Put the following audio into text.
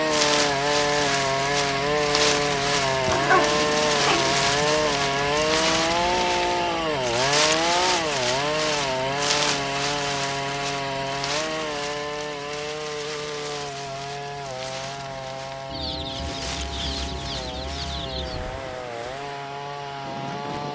(no speech)